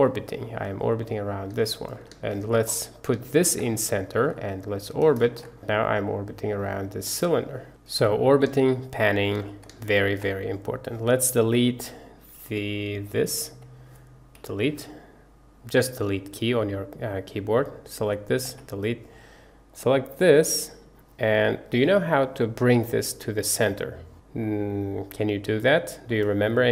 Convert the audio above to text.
orbiting. I am orbiting around this one. And let's put this in center and let's orbit. Now I'm orbiting around this cylinder. So orbiting, panning, very, very important. Let's delete this. Delete. Just delete key on your keyboard. Select this, delete. Select this. And do you know how to bring this to the center? Can you do that? Do you remember